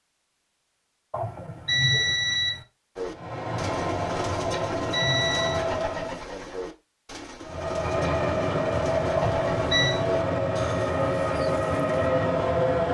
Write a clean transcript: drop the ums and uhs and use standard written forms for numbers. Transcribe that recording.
(no speech)